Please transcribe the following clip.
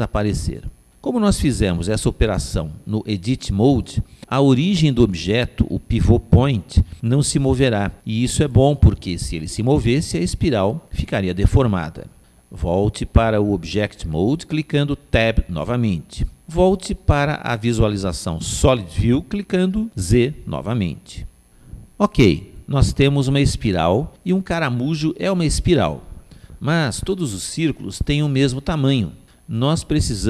aparecer. Como nós fizemos essa operação no Edit Mode, a origem do objeto, o pivot point, não se moverá. E isso é bom porque se ele se movesse, a espiral ficaria deformada. Volte para o Object Mode clicando Tab novamente. Volte para a visualização Solid View clicando Z novamente. Ok, nós temos uma espiral e um caramujo é uma espiral. Mas todos os círculos têm o mesmo tamanho. Nós precisamos